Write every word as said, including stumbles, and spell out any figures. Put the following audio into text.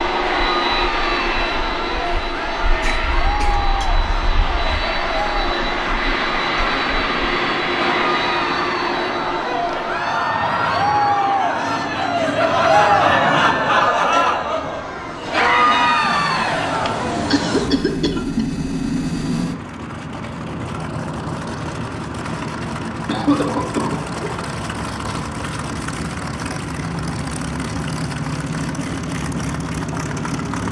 (no speech)